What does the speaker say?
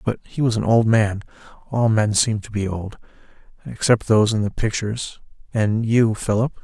But he was an old man. All men seemed to be old, except those in the pictures. And you, Philip,